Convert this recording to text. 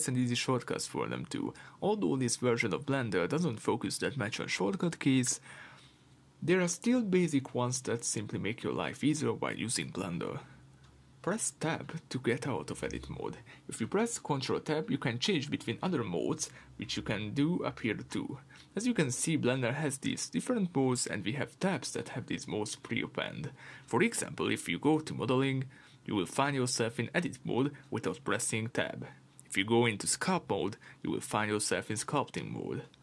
an easy shortcuts for them too. Although this version of Blender doesn't focus that much on shortcut keys, there are still basic ones that simply make your life easier while using Blender. Press Tab to get out of edit mode. If you press Ctrl Tab, you can change between other modes, which you can do up here too. As you can see, Blender has these different modes and we have tabs that have these modes pre-opened. For example, if you go to Modeling, you will find yourself in Edit mode without pressing Tab. If you go into Sculpt mode, you will find yourself in Sculpting mode.